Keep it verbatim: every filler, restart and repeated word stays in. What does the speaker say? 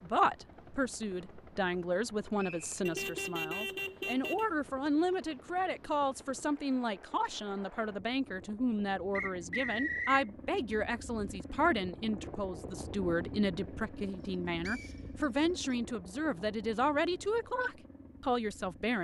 But, pursued Danglers with one of his sinister smiles, an order for unlimited credit calls for something like caution on the part of the banker to whom that order is given. I beg your excellency's pardon, interposed the steward in a deprecating manner, for venturing to observe that it is already two o'clock. Call yourself baron.